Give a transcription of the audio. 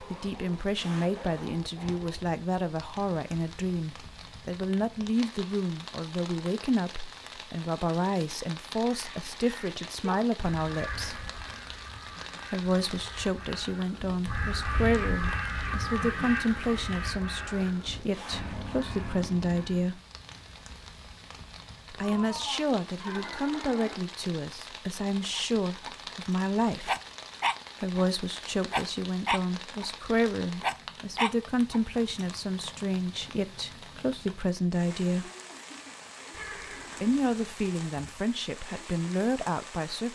The deep impression made by the interview was like that of a horror in a dream that will not leave the room, although we waken up and rub our eyes and force a stiff, rigid smile upon our lips. Her voice was choked as she went on, was quivering, as with the contemplation of some strange, yet closely present idea. I am as sure that he will come directly to us as I am sure of my life. Her voice was choked as she went on, was quivering, as with the contemplation of some strange, yet closely present idea. Any other feeling than friendship had been lured out by Sir